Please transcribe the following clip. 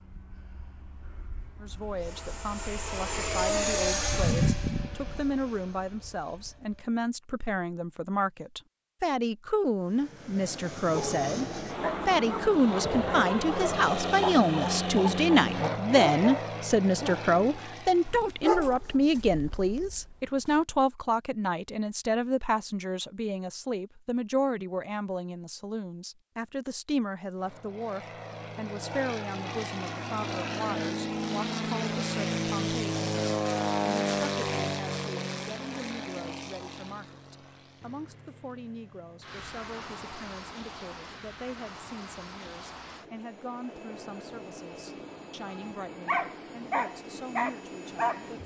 It was during this voyage that Pompey selected 5 of the old slaves, took them in a room by themselves, and commenced preparing them for the market. "Fatty Coon," Mr. Crow said, "Fatty Coon was confined to his house by illness Tuesday night." "Then," said Mr. Crow, "then don't interrupt me again, please." It was now 12 o'clock at night, and instead of the passengers being asleep, the majority were ambling in the saloons. After the steamer had left the wharf and was fairly on the bosom of the proper waters, Lux called the servant Pompey and instructed him as to getting the negroes ready for market. Amongst the 40 negroes were several whose appearance indicated that they had seen some years, and had gone through some services, shining brightly, and built so near to each other that